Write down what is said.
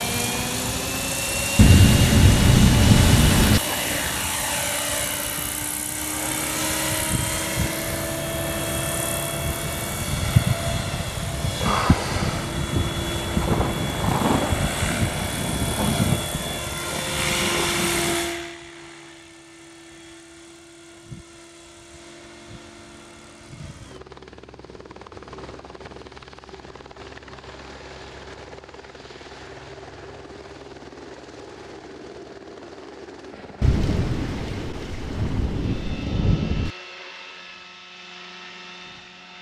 (no speech)